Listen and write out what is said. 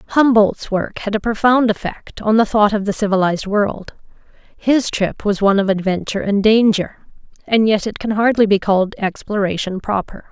Humboldt's work had a profound effect on the thought of the civilized world. His trip was one of adventure and danger, and yet it can hardly be called exploration proper.